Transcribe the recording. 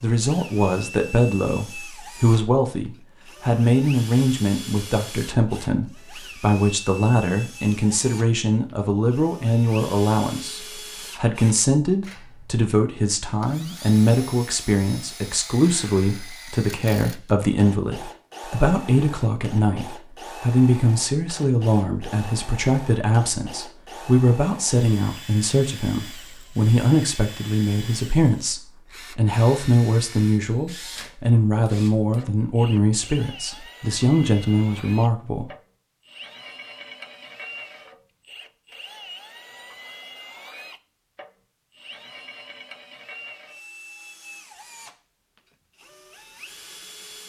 The result was that Bedloe, who was wealthy, had made an arrangement with Dr. Templeton, by which the latter, in consideration of a liberal annual allowance, had consented to devote his time and medical experience exclusively to the care of the invalid. About 8 o'clock at night, having become seriously alarmed at his protracted absence, we were about setting out in search of him, when he unexpectedly made his appearance, in health no worse than usual, and in rather more than ordinary spirits. This young gentleman was remarkable.